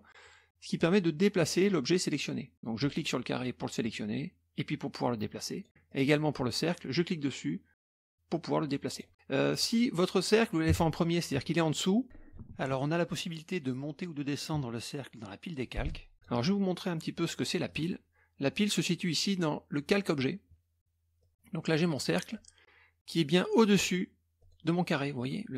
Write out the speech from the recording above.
ce qui permet de déplacer l'objet sélectionné. Donc je clique sur le carré pour le sélectionner, et puis pour pouvoir le déplacer. Et également pour le cercle, je clique dessus pour pouvoir le déplacer. Si votre cercle, vous l'avez fait en premier, c'est-à-dire qu'il est en dessous, alors on a la possibilité de monter ou de descendre le cercle dans la pile des calques. Alors je vais vous montrer un petit peu ce que c'est la pile. La pile se situe ici dans le calque objet. Donc là j'ai mon cercle, qui est bien au-dessus de mon carré, vous voyez,